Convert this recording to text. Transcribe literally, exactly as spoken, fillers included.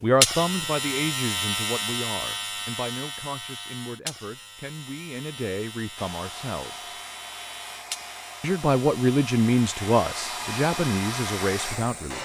We are thumbed by the ages into what we are, and by no conscious inward effort can we in a day re-thumb ourselves. Measured by what religion means to us, the Japanese is a race without religion.